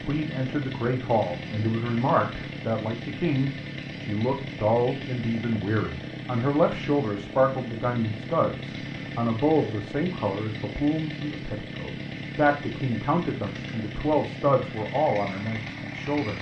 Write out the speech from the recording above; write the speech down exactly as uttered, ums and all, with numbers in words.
Queen entered the great hall, and it was remarked that, like the king, she looked dull and even weary. On her left shoulder sparkled the diamond studs, on a bow of the same color as the plumes in the petticoat. In fact, the king counted them, and the twelve studs were all on her majesty's shoulder.